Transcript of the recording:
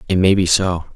It may be so.